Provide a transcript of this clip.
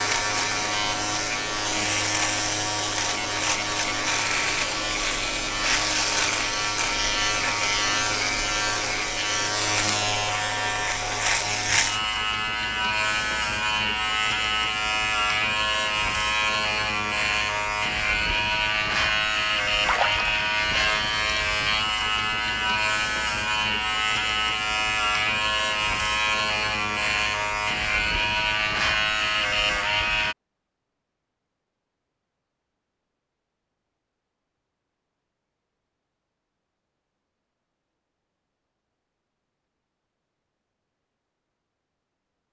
(no speech)